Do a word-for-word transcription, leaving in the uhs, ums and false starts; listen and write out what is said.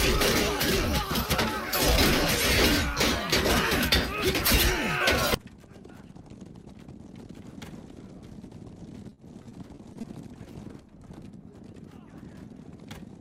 (no speech)